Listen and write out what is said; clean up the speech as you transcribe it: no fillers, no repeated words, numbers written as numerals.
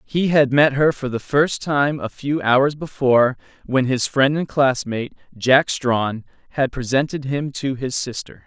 He had met her for the first time a few hours before when his friend and classmate, Jack Strawn, had presented him to his sister.